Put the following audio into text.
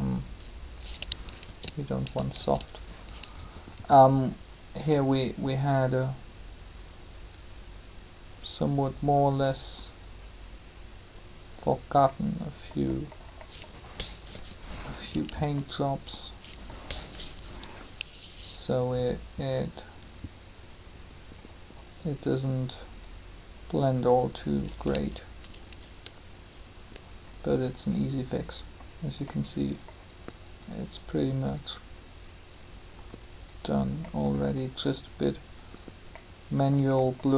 We don't want soft. Here we had a somewhat more or less forgotten a few paint jobs, so it doesn't blend all too great, but it's an easy fix. As you can see, it's pretty much done already, just a bit manual blur